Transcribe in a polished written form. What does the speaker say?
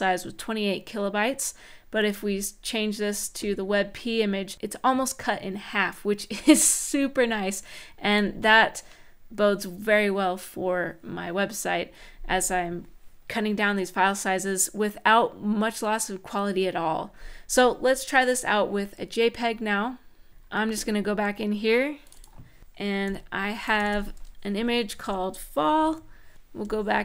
size was 28 kilobytes. But if we change this to the WebP image, it's almost cut in half, which is super nice. And that bodes very well for my website, as I'm cutting down these file sizes without much loss of quality at all. So let's try this out with a JPEG now. I'm just gonna go back in here, and I have an image called fall. We'll go back